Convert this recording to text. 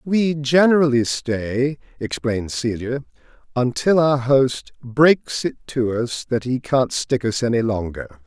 "We generally stay," explained Celia, "until our host breaks it to us that he can't stick us any longer."